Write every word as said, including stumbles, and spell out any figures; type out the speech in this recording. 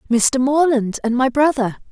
Mister Morland and my brother.